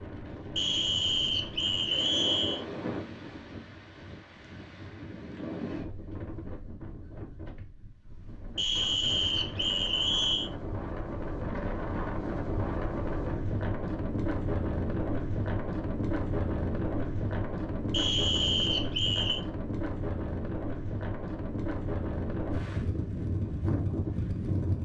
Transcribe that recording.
(no speech)